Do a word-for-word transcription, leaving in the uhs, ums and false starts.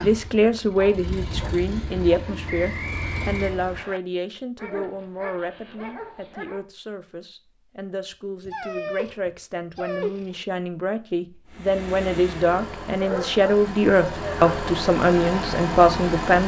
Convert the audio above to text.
This clears away the heat screen in the atmosphere and allows radiation to go on more rapidly at the Earth's surface, and thus cools it to a greater extent when the moon is shining brightly than when it is dark and in the shadow of the Earth, off to some onions and passing the pan